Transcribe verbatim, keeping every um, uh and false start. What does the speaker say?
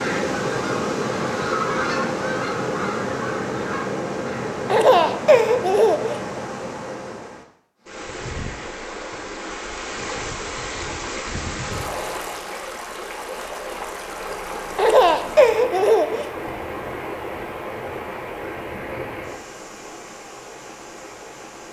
(no speech)